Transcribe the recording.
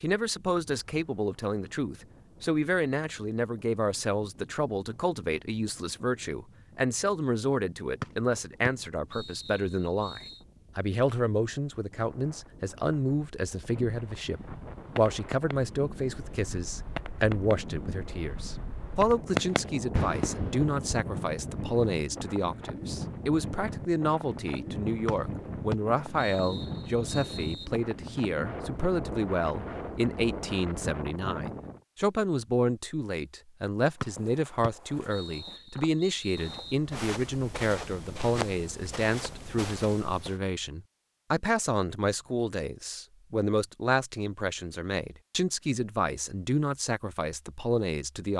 He never supposed us capable of telling the truth, so we very naturally never gave ourselves the trouble to cultivate a useless virtue, and seldom resorted to it unless it answered our purpose better than a lie. I beheld her emotions with a countenance as unmoved as the figurehead of a ship, while she covered my stoic face with kisses and washed it with her tears. Follow Kleczynski's advice and do not sacrifice the Polonaise to the octaves. It was practically a novelty to New York when Raphael Josephi played it here superlatively well in 1879. Chopin was born too late and left his native hearth too early to be initiated into the original character of the Polonaise as danced through his own observation. I pass on to my school days, when the most lasting impressions are made. Kleczynski's advice and do not sacrifice the Polonaise to the